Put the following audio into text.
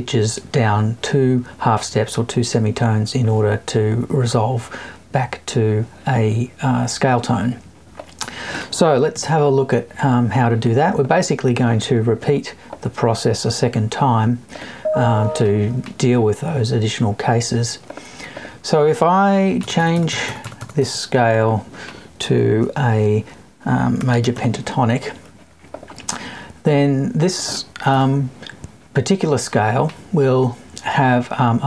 pitches down 2 half steps or 2 semitones in order to resolve back to a scale tone. So let's have a look at how to do that. We're basically going to repeat the process a second time to deal with those additional cases. So if I change this scale to a major pentatonic, then this particular scale will have